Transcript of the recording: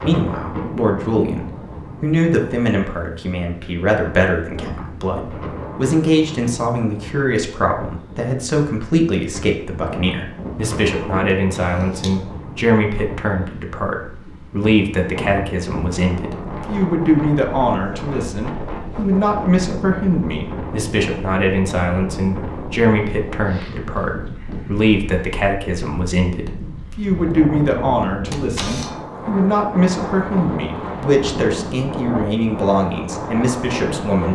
Meanwhile, Lord Julian, who knew the feminine part of humanity rather better than Captain Blood, was engaged in solving the curious problem that had so completely escaped the Buccaneer. Miss Bishop nodded in silence, and Jeremy Pitt turned to depart, relieved that the catechism was ended. If you would do me the honor to listen, you would not misapprehend me. Miss Bishop nodded in silence, and Jeremy Pitt turned to depart, relieved that the catechism was ended. If you would do me the honor to listen, you would not misapprehend me. Which their scanty remaining belongings and Miss Bishop's woman